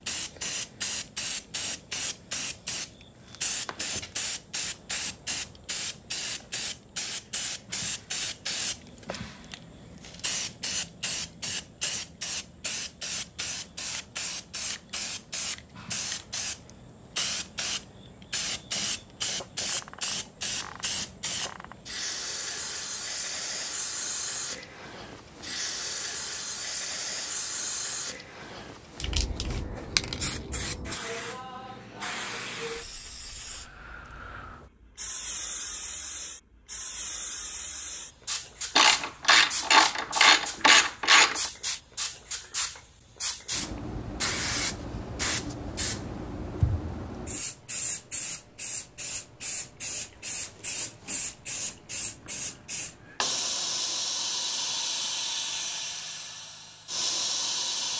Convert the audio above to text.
(no speech)